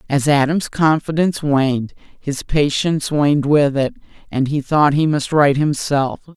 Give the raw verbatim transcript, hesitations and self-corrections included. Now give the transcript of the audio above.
As Adam's confidence waned, his patience waned with it, and he thought he must write himself.